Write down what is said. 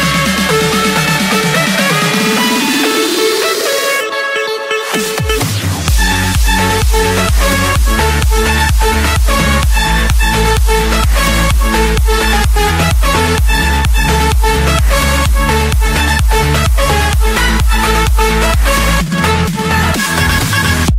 (no speech)